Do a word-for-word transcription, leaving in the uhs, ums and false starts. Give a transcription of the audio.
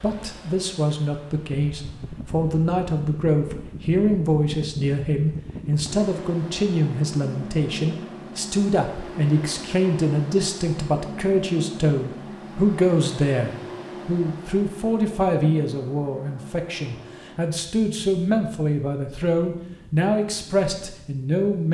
But this was not the case, for the Knight of the Grove, hearing voices near him, instead of continuing his lamentation, stood up and exclaimed in a distinct but courteous tone, "Who goes there?" Who, through forty-five years of war and faction, had stood so manfully by the throne, now expressed in no